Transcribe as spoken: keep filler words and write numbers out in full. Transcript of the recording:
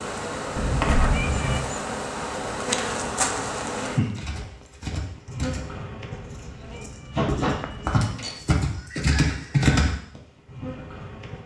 (no speech)